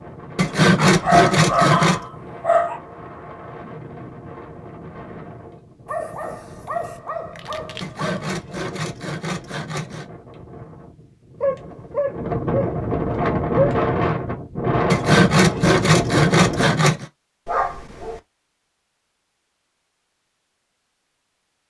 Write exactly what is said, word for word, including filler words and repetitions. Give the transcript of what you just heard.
(no speech)